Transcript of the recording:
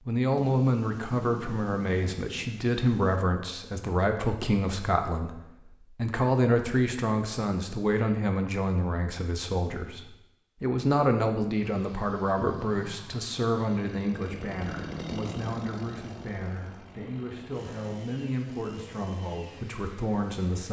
When the old woman recovered from her amazement she did him reverence as the rightful King of Scotland, and called in her 3 strong sons to wait on him and join the ranks of his soldiers. It was not a noble deed on the part of Robert Bruce to serve under the English banner, and was now under Bruce's banner the English still held many important strongholds which were thorns in the side